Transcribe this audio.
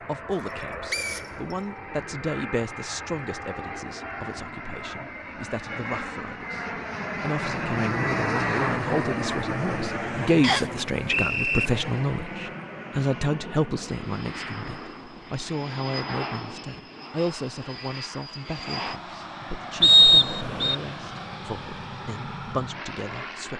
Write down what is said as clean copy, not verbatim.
Of all the camps, the one that today bears the strongest evidences of its occupation is that of the Rough Riders. An officer carrying a line halted the sweating horse and gazed at the strange gun with professional knowledge. As I tugged helplessly in my Mexican bit, I saw how I had made my mistake. I also suffered one assault and battery of cops, but the chief felt under arrest, folded, and, bunched together, swept